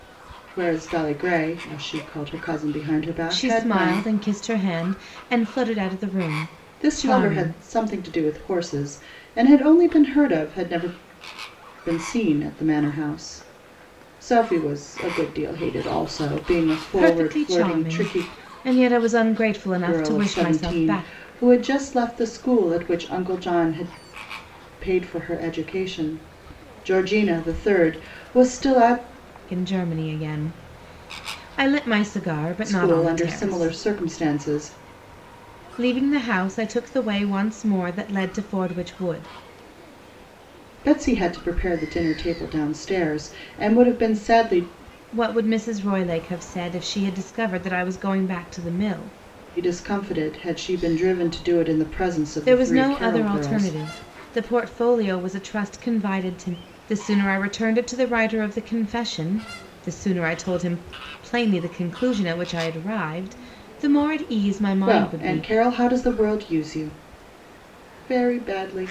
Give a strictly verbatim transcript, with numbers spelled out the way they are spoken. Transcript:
Whereas Valley Grey, as she called her cousin behind her back, she smiled and kissed her hand and fluttered out of the room. This lover had something to do with horses, and had only been heard of, had never been seen at the manor house. Sophie was a good deal hated also, being a forward, flirting, tricky and yet I was ungrateful enough to wish myself back, who had just left the school at which Uncle John had paid for her education. Georgina, the third, was still at in Germany again. I lit my cigar, but not on the under terrace. Similar circumstances. Leaving the house, I took the way once more that led to Fordwich Wood. Betsy had to prepare the dinner table downstairs, and would have been sadly... What would Missus Roylake have said if she had discovered that I was going back to the mill? Be discomfited had she been driven to do it in the presence of the three Carroll girls. There was no other alternative. The portfolio was a trust confided to me. The sooner I returned it to the writer of the confession, the sooner I told him plainly the conclusion at which I had arrived, the more at ease my mind well, would be. And Carol, how does the world use you? Very badly.